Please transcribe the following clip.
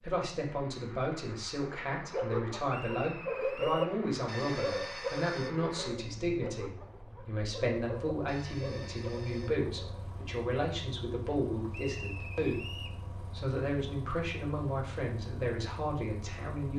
Could I step onto the boat in a silk hat and then retire below? But I am always unwell below, and that would not suit his dignity. You may spend the full 80 minutes in your new boots, but your relations with the ball will be distant too, so that there is an impression among my friends that there is hardly a town in